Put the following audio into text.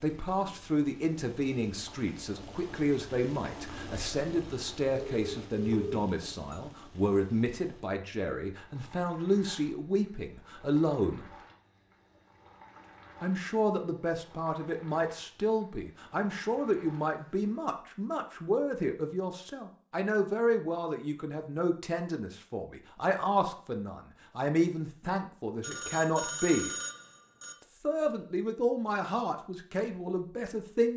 They passed through the intervening streets as quickly as they might, ascended the staircase of the new domicile, were admitted by Jerry, and found Lucy weeping, alone. "I'm sure that the best part of it might still be. I'm sure that you might be much, much worthier of yourself. I know very well that you can have no tenderness for me. I ask for none. I am even thankful that it cannot be. Fervently, with all my heart, was capable of better things.